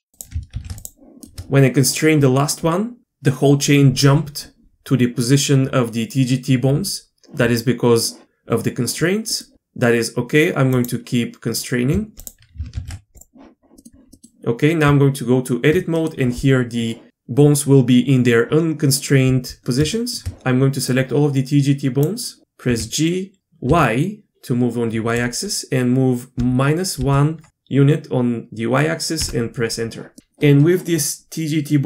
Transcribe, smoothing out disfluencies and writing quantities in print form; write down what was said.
When I constrained the last one, the whole chain jumped to the position of the TGT bones. That is because of the constraints. That is okay. I'm going to keep constraining. Okay, now I'm going to go to edit mode, and here the bones will be in their unconstrained positions. I'm going to select all of the TGT bones, press G, Y to move on the Y-axis, and move -1 unit on the Y-axis and press enter. And with this TGT